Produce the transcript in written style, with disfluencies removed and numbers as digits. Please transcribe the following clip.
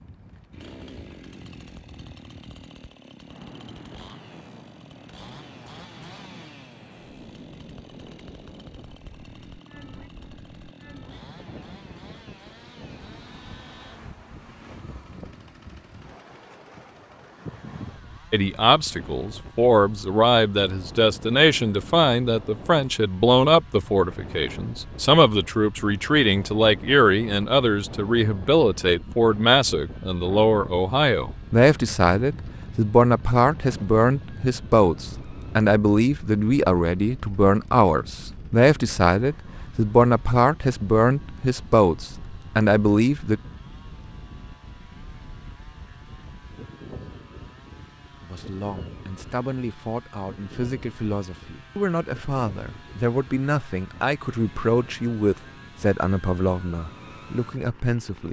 The obstacles, Forbes arrived at his destination to find that the French had blown up the fortifications, some of the troops retreating to Lake Erie and others to rehabilitate Fort Massac on the lower Ohio. They have decided that Bonaparte has burned his boats, and I believe that we are ready to burn ours. They have decided that Bonaparte has burned his boats, and I believe that... was long and stubbornly fought out in physical philosophy. You were not a father. There would be nothing I could reproach you with, said Anna Pavlovna, looking up pensively.